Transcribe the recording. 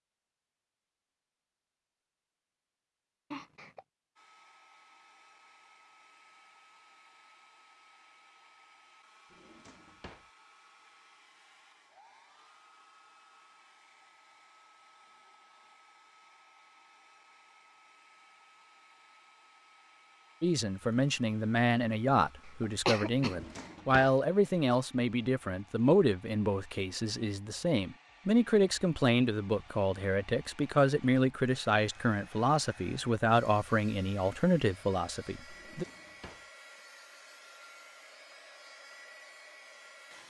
Reason for mentioning the man in a yacht who discovered England. While everything else may be different, the motive in both cases is the same. Many critics complained of the book called Heretics because it merely criticized current philosophies without offering any alternative philosophy.